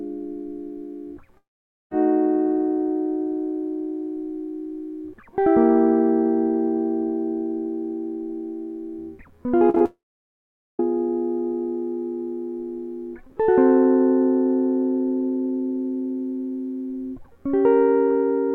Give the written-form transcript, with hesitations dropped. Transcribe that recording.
(no speech)